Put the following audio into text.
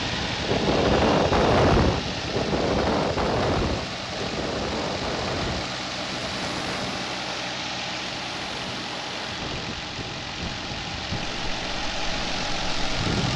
(no speech)